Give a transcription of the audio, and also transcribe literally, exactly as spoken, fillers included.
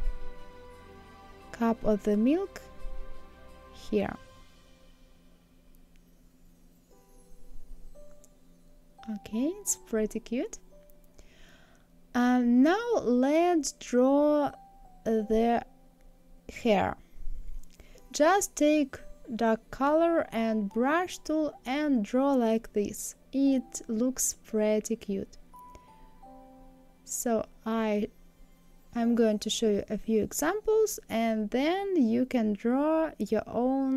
cup of the milk here. Okay, it's pretty cute. And now let's draw the hair. Just take dark color and brush tool and draw like this. It looks pretty cute. So I I'm going to show you a few examples and then you can draw your own